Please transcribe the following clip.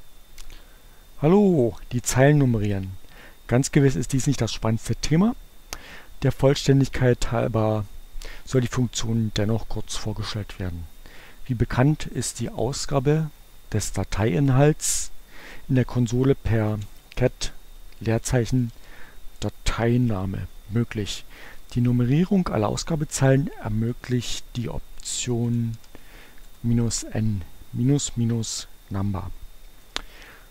Hallo, die Zeilen nummerieren. Ganz gewiss ist dies nicht das spannendste Thema. Der Vollständigkeit halber soll die Funktion dennoch kurz vorgestellt werden. Wie bekannt ist die Ausgabe des Dateiinhalts in der Konsole per cat Leerzeichen Dateiname möglich. Die Nummerierung aller Ausgabezeilen ermöglicht die Option -n, --, number.